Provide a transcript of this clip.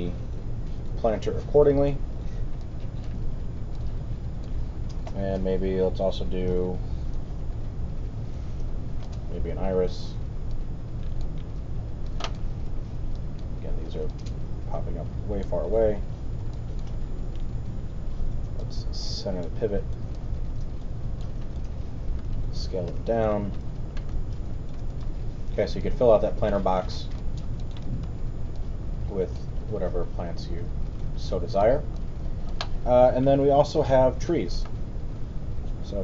planter accordingly. And maybe let's also do maybe an iris. Again, these are popping up way far away. Let's center the pivot, scale it down. Okay, so you could fill out that planter box with whatever plants you so desire. And then we also have trees.